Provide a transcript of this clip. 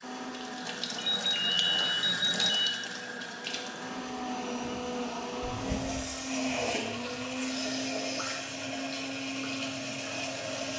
(no speech)